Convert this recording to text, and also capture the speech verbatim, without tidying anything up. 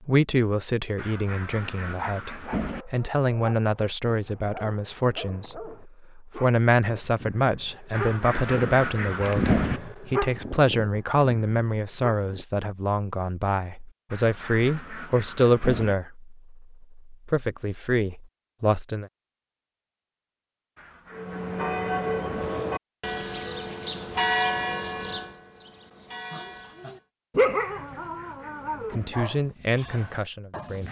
We two will sit here eating and drinking in the hut, and telling one another stories about our misfortunes. For when a man has suffered much, and been buffeted about in the world, he takes pleasure in recalling the memory of sorrows that have long gone by. Was I free, or still a prisoner? Perfectly free, lost in the contusion and concussion of the brain.